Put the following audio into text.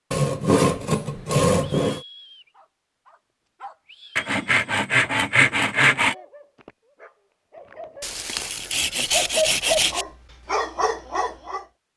(no speech)